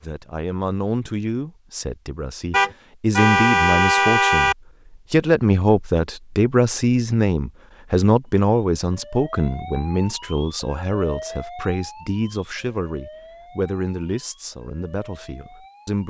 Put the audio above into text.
"That I am unknown to you," said De Bracy, "is indeed my misfortune. Yet let me hope that De Bracy's name has not been always unspoken when minstrels or heralds have praised deeds of chivalry, whether in the lists or in the battlefield.